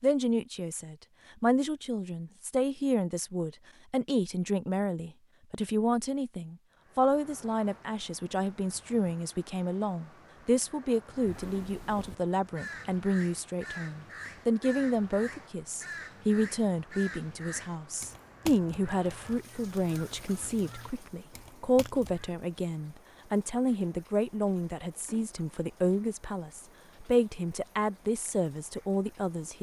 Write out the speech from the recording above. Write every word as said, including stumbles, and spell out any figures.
Then Jannuccio said, "My little children, stay here in this wood, and eat and drink merrily. But if you want anything, follow this line of ashes which I have been strewing as we came along. This will be a clue to lead you out of the labyrinth and bring you straight home." Then giving them both a kiss, he returned weeping to his house. The king, who had a fruitful brain which conceived quickly, called Corvetto again, and telling him the great longing that had seized him for the ogre's palace, begged him to add this service to all the others he